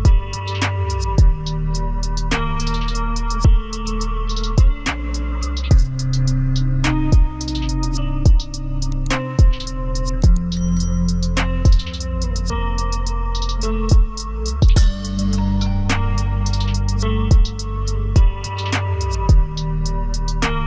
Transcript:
(no speech)